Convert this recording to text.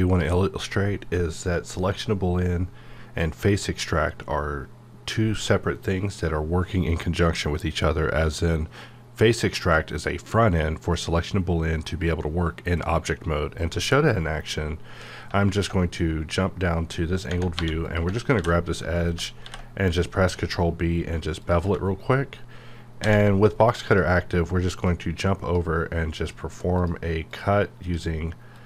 we want to illustrate is that selection of boolean and face extract are two separate things that are working in conjunction with each other, as in face extract is a front end for selection of boolean to be able to work in object mode. And to show that in action, I'm just going to jump down to this angled view, and we're just going to grab this edge and just press Ctrl B and just bevel it real quick. And with box cutter active, we're just going to jump over and just perform a cut using